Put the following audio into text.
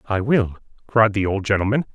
"I will," cried the old gentleman.